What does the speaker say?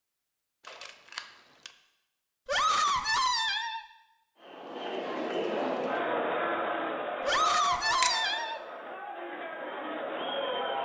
(no speech)